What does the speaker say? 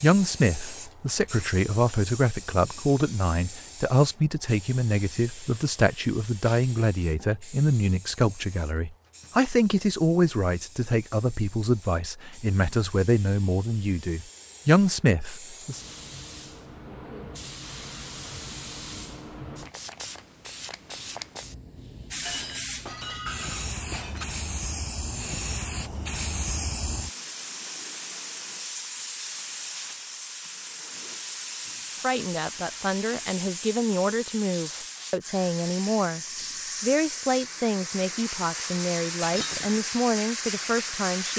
Young Smith, the secretary of our photographic club, called at 9 to ask me to take him a negative of the statue of the dying gladiator in the Munich Sculpture Gallery. I think it is always right to take other people's advice in matters where they know more than you do. Young Smith. Frightened at that thunder and has given the order to move, without saying any more. Very slight things make epochs in married life, and this morning, for the first time, she